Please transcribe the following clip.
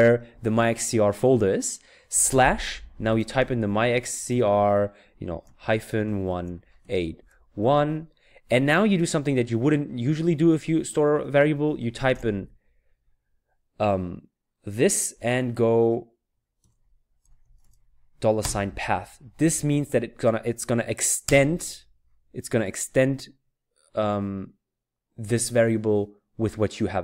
the myxcr folder is, / now you type in the myxcr, -181, and now you do something that you wouldn't usually do if you store a variable. You type in this and go $path. This means that it's gonna extend this variable with what you have